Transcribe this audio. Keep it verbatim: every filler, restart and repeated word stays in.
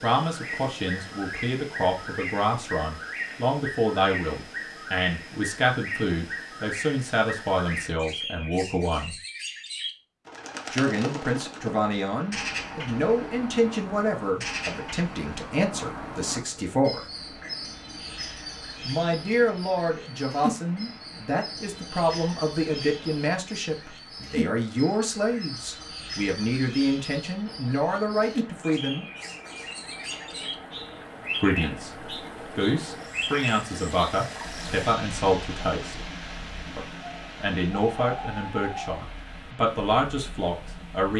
Brahmas of Koshins will clear the crop with a grass run long before they will, and with scattered food they soon satisfy themselves and walk away. Jurgen, Prince Travanion, had no intention whatever of attempting to answer the sixty-four. My dear Lord Javasan, that is the problem of the Adityan mastership. They are your slaves. We have neither the intention nor the right to free them. Ingredients: goose, three ounces of butter, pepper and salt to taste, and in Norfolk and in Berkshire. But the largest flocks are